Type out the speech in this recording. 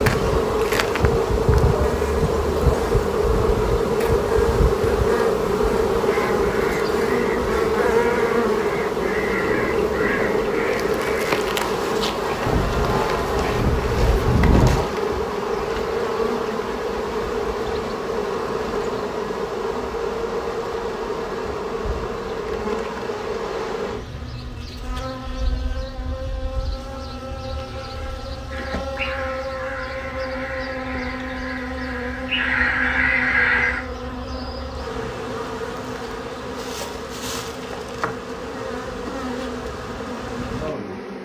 (no speech)